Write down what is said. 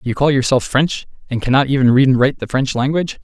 You call yourself French and cannot even read and write the French language?